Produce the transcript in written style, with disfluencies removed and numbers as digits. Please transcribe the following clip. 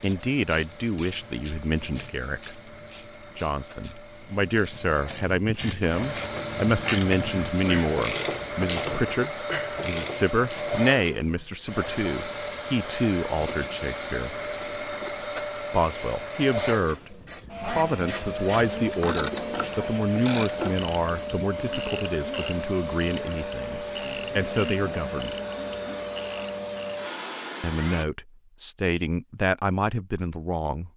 Indeed, I do wish that you had mentioned Garrick. Johnson. My dear sir, had I mentioned him, I must have mentioned many more. Mrs. Pritchard, Mrs. Cibber, nay, and Mr. Cibber too. He too altered Shakespeare. Boswell. He observed, Providence has wisely ordered that the more numerous men are, the more difficult it is for them to agree in anything, and so they are governed. And the note, stating that I might have been in the wrong,